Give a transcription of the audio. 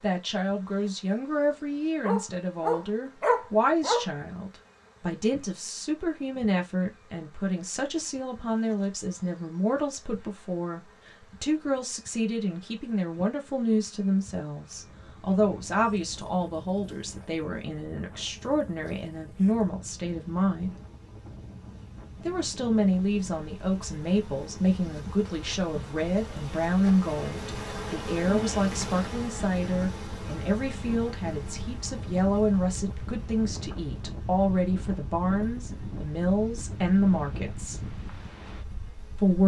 That child grows younger every year instead of older. Wise child. By dint of superhuman effort, and putting such a seal upon their lips as never mortals put before, the two girls succeeded in keeping their wonderful news to themselves, although it was obvious to all beholders that they were in an extraordinary and abnormal state of mind. There were still many leaves on the oaks and maples, making a goodly show of red and brown and gold. The air was like sparkling cider, and every field had its heaps of yellow and russet good things to eat, all ready for the barns, the mills, and the markets. For